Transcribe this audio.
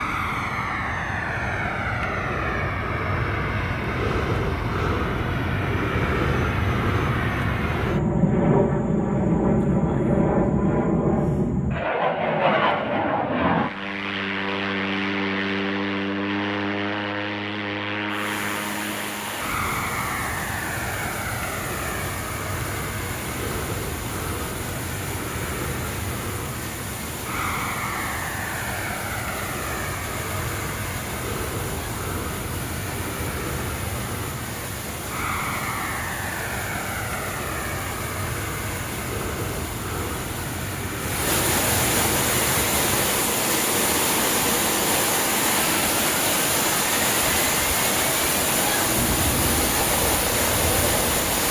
(no speech)